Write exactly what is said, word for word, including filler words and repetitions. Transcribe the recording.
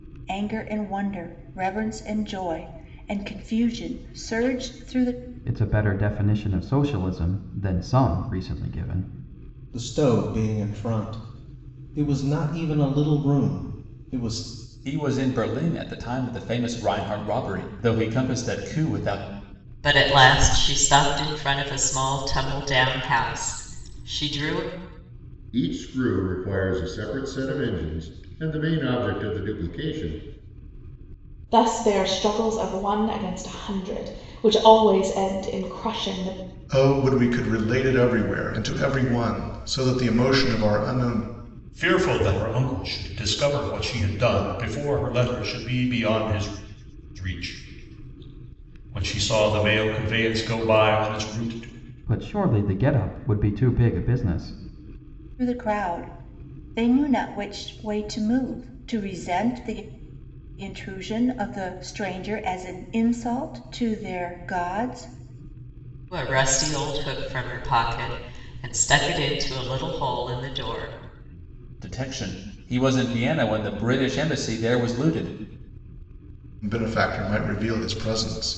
Anger and wonder, reverence and joy, and confusion surged through the... It's a better definition of socialism than some recently given. The stove being in front. It was not even a little room. It was... He was in Berlin at the time of the famous Reinhardt robbery, though he compassed that coup without... But at last she stopped in front of a small tumble-down house. She drew it. Each screw requires a separate set of engines, and the main object of the duplication. Thus there are struggles of one against a hundred, which always end in crushing the... Oh, would we could relate it everywhere, and to everyone, so that the emotion of our unknown... Fearful that her uncle should discover what she had done before her letter should be beyond his reach. When she saw the mail conveyance go by on its route to... But surely the get-up would be too big a business. Through the crowd, they knew not which way to move, to resent the intrusion of the stranger as an insult to their gods. A rusty old hook from her pocket and stuck it into a little hole in the door. Detection. He was in Vienna when the British embassy there was looted. The benefactor might reveal his presence.